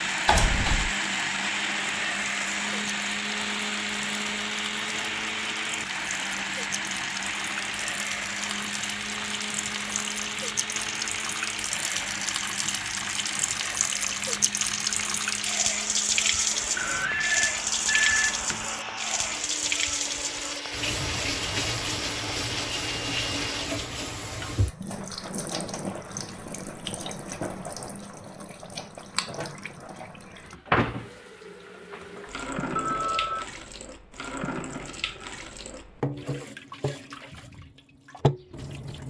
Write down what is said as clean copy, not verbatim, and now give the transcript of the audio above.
(no speech)